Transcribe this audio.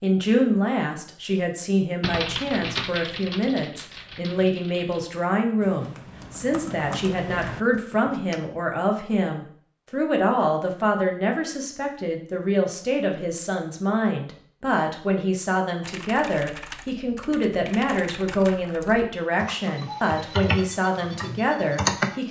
In June last she had seen him by chance for a few minutes in Lady Mabel's drawing room; since that she had not heard from him or of him. Through it all the father never suspected the real state of his son's mind; but when he saw them together he concluded that matters were going in the right direction.